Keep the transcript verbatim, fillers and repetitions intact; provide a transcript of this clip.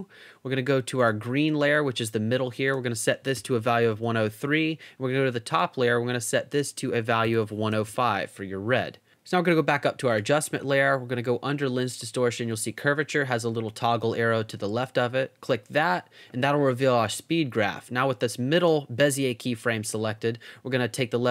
We're going to go to our green layer, which is the middle here. We're going to set this to a value of one oh three. We're going to go to the top layer. We're going to set this to a value of one oh five for your red. So now we're going to go back up to our adjustment layer. We're going to go under lens distortion. You'll see curvature has a little toggle arrow to the left of it. Click that, and that'll reveal our speed graph. Now with this middle Bezier keyframe selected, we're going to take the left